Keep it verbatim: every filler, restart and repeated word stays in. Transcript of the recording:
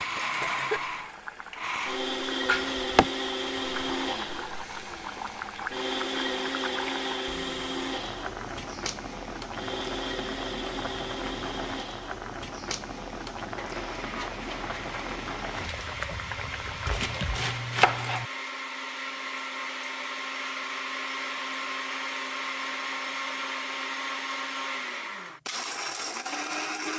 (no speech)